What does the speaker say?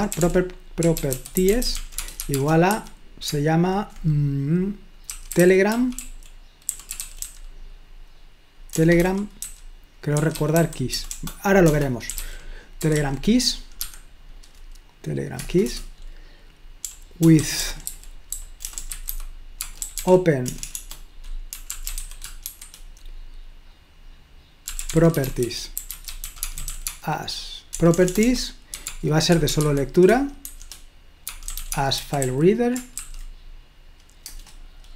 properties igual a, se llama Telegram, creo recordar keys, ahora lo veremos. Telegram keys with open properties as properties, y va a ser de solo lectura as file reader